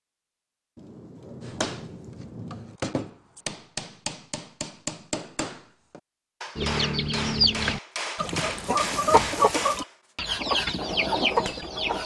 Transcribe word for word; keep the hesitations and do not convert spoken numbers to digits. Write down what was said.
(no speech)